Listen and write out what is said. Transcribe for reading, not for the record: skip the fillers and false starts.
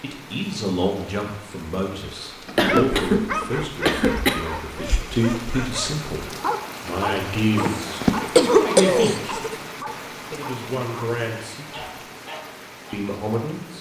It is a long jump from Moses, the first to Peter Simple. My dears, it was one grand city. The Mohammedans